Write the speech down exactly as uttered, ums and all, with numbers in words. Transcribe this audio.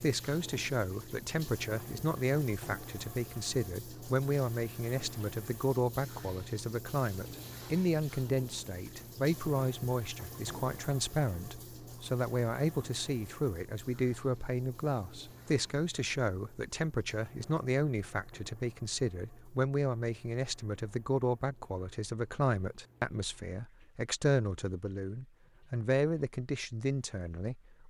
This goes to show that temperature is not the only factor to be considered when we are making an estimate of the good or bad qualities of the climate. In the uncondensed state, vaporized moisture is quite transparent, so that we are able to see through it as we do through a pane of glass. This goes to show that temperature is not the only factor to be considered when we are making an estimate of the good or bad qualities of a climate. Atmosphere, external to the balloon, and vary the conditions internally,